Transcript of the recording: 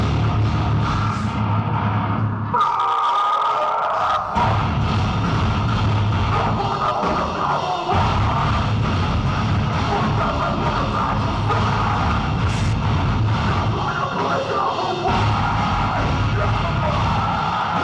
(no speech)